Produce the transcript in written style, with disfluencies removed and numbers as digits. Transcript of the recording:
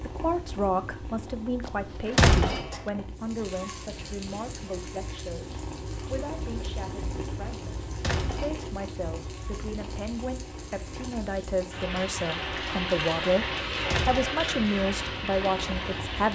Quartz rock must have been quite tasty when it underwent such remarkable flexure without being shattered into fragments. I placed myself between a penguin, Eptinoditis demersum, and the water. I was much amused by watching its